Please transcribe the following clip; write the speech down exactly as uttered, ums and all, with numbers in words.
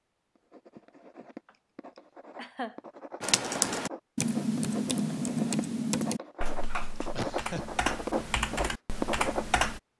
(no speech)